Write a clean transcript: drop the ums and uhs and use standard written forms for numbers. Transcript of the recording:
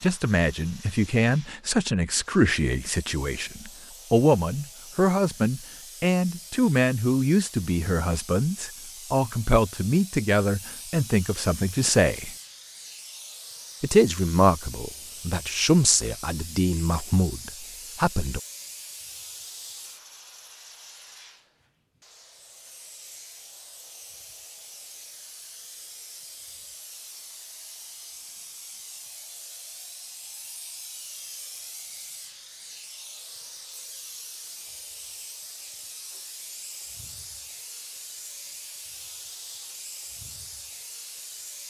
Just imagine, if you can, such an excruciating situation. A woman, her husband, and two men who used to be her husbands, all compelled to meet together and think of something to say. It is remarkable that Shamsi ad-Din Mahmud happened